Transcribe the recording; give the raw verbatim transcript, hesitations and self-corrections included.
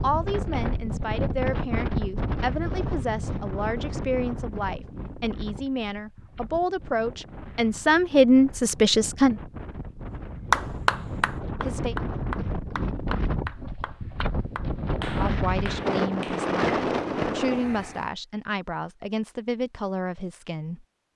All these men, in spite of their apparent youth, evidently possessed a large experience of life, an easy manner, a bold approach, and some hidden, suspicious cunning. His face, a whitish gleam of his light, protruding mustache and eyebrows against the vivid color of his skin.